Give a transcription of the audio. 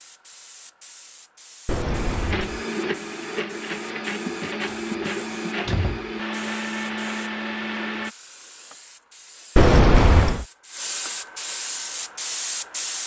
(no speech)